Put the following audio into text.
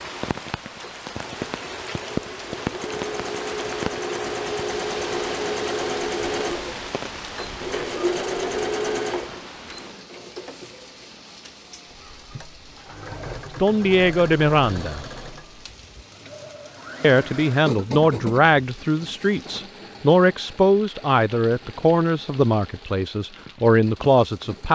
Don Diego de Miranda, there to be handled, nor dragged through the streets, nor exposed either at the corners of the marketplaces or in the closets of